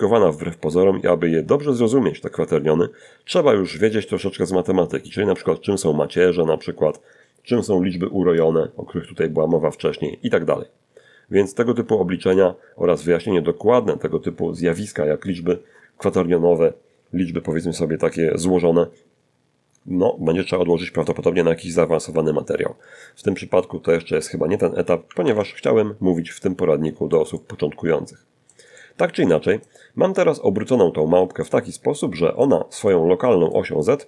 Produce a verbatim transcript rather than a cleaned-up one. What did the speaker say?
skomplikowana wbrew pozorom i aby je dobrze zrozumieć, te kwaterniony, trzeba już wiedzieć troszeczkę z matematyki, czyli na przykład czym są macierze, na przykład czym są liczby urojone, o których tutaj była mowa wcześniej i tak dalej. Więc tego typu obliczenia oraz wyjaśnienie dokładne tego typu zjawiska jak liczby kwaternionowe, liczby powiedzmy sobie takie złożone, no będzie trzeba odłożyć prawdopodobnie na jakiś zaawansowany materiał. W tym przypadku to jeszcze jest chyba nie ten etap, ponieważ chciałem mówić w tym poradniku do osób początkujących. Tak czy inaczej, mam teraz obróconą tą małpkę w taki sposób, że ona swoją lokalną osią Z